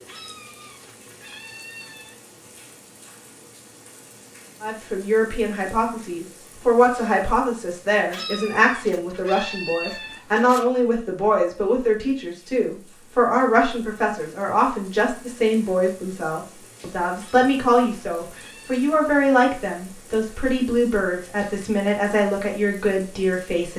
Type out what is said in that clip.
From European hypotheses. For what's a hypothesis there is an axiom with the Russian boy, and not only with the boys, but with their teachers too. For our Russian professors are often just the same boys themselves. Doves, let me call you so, for you are very like them, those pretty blue birds, at this minute as I look at your good, dear faces.